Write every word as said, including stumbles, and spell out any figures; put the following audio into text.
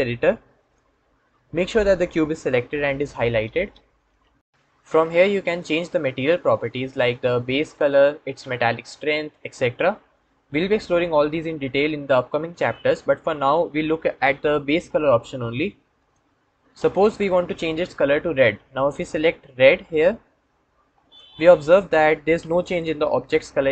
editor. Make sure that the cube is selected and is highlighted. From here you can change the material properties like the base color, its metallic strength, et cetera. We'll be exploring all these in detail in the upcoming chapters, but for now we'll look at the base color option only. Suppose we want to change its color to red. Now if we select red here, we observe that there's no change in the object's color